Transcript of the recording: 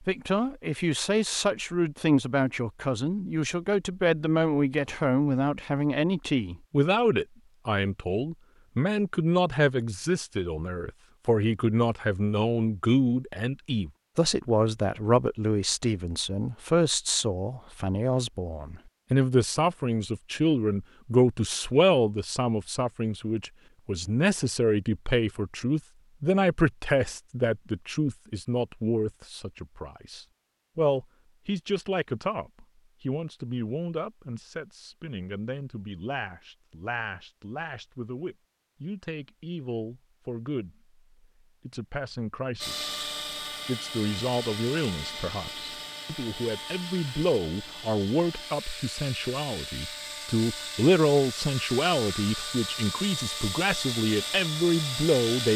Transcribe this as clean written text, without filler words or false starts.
"Victor, if you say such rude things about your cousin, you shall go to bed the moment we get home without having any tea." Without it, I am told, man could not have existed on earth, for he could not have known good and evil. Thus it was that Robert Louis Stevenson first saw Fanny Osborne. And if the sufferings of children go to swell the sum of sufferings which was necessary to pay for truth, then I protest that the truth is not worth such a price. Well, he's just like a top. He wants to be wound up and set spinning, and then to be lashed with a whip. You take evil for good. It's a passing crisis. It's the result of your illness, perhaps. People who at every blow are worked up to sensuality, to literal sensuality, which increases progressively at every blow they